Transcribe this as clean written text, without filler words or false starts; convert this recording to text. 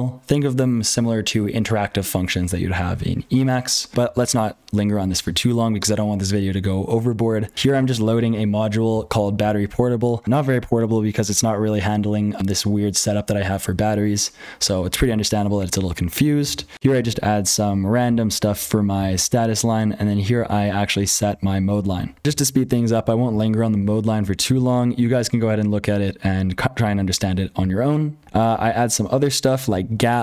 Think of them similar to interactive functions that you'd have in Emacs, but let's not linger on this for too long because I don't want this video to go overboard. Here I'm just loading a module called battery portable. Not very portable because it's not really handling this weird setup that I have for batteries. So it's pretty understandable that it's a little confused. Here I just add some random stuff for my status line, and then here I actually set my mode line. Just to speed things up, I won't linger on the mode line for too long. You guys can go ahead and look at it and try and understand it on your own. I add some other stuff like gap,